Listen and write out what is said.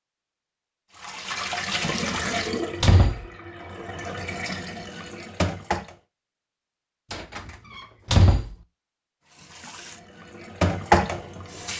(no speech)